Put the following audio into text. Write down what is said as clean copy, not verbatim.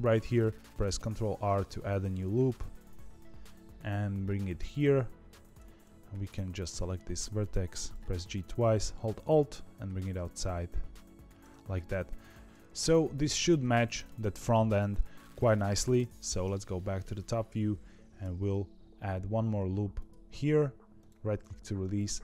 right here, press Ctrl R to add a new loop and bring it here. And we can just select this vertex, press G twice, hold Alt and bring it outside like that. So this should match that front end quite nicely. So let's go back to the top view and we'll add one more loop here, right click to release